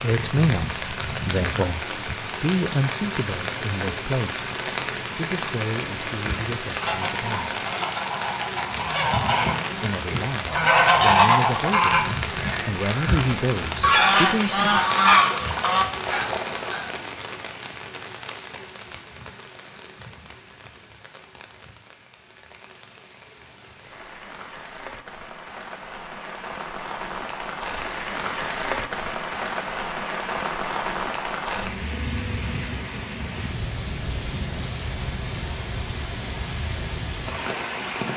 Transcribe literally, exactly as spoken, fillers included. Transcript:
It may not, therefore, be unsuitable in this place to bestow a few reflections upon it. In every land, the name is a favorite, and wherever he goes, he brings help.